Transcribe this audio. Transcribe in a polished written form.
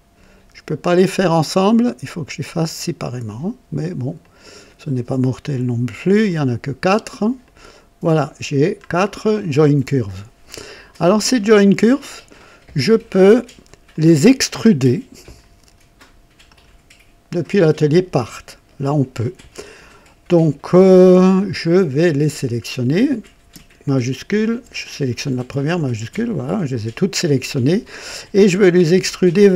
Je ne peux pas les faire ensemble, il faut que je les fasse séparément. Mais bon, ce n'est pas mortel non plus, il n'y en a que 4. Voilà, j'ai 4 join curves. Alors ces join curves, je peux les extruder depuis l'atelier Part. Là on peut. Donc je vais les sélectionner. Majuscule, je sélectionne la première majuscule, voilà, je les ai toutes sélectionnées. Et je vais les extruder